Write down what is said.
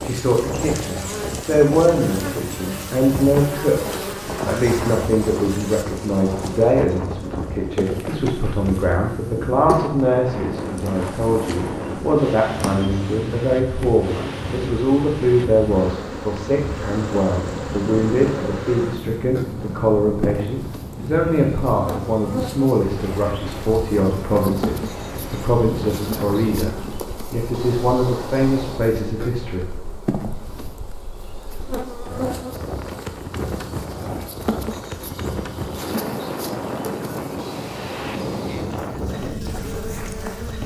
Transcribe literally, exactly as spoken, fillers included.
She thought, if there were no kitchen and no cook, at least nothing that was recognised today as a hospital kitchen, this was put on the ground that the class of nurses, as I have told you, was at that time in England a very poor one. This was all the food there was for sick and well, the wounded, the fever-stricken, the cholera patients. It is only a part of one of the smallest of Russia's forty-odd provinces, the province of Taurida, yet it is one of the famous places of history.